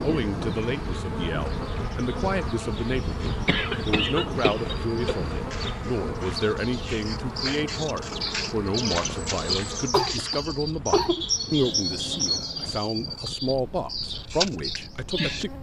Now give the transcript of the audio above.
Owing to the lateness of the hour and the quietness of the neighborhood, there was no crowd of curious onlookers, nor was there anything to create harm, for no marks of violence could be discovered on the body. Opening the seal, I found a small box, from which I took a thick